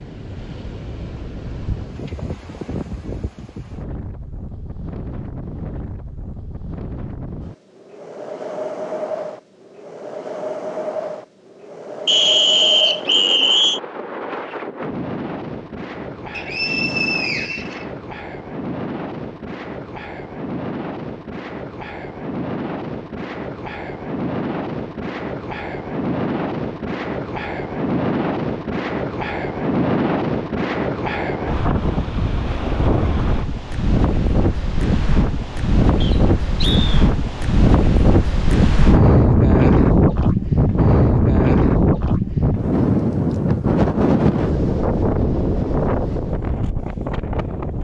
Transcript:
(no speech)